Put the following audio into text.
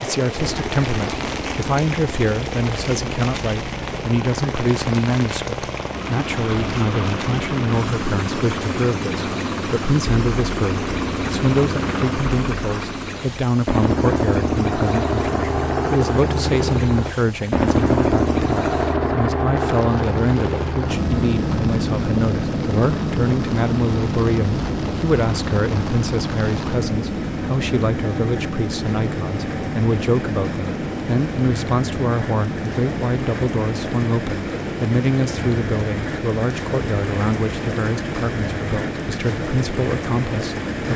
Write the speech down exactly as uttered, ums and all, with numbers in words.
It's the artistic temperament. If I interfere, then he says he cannot write, and he doesn't produce any manuscript. Naturally, neither Natasha nor her parents wished to hear of this, but Prince Andrew was firm. His windows at the frequent intervals looked down upon the courtyard and the pleasant country. He was about to say something encouraging as he held back the pen, when his eye fell on the other end of it, which, indeed, I myself had noticed. For, turning to Mademoiselle Bourienne, he would ask her, in Princess Mary's presence, how she liked our village priests and icons, and would joke about them. Then, in response to our horn, the great wide double doors swung open, admitting us through the building to a large courtyard around which the various departments were built. Mister the Principal of Compas, a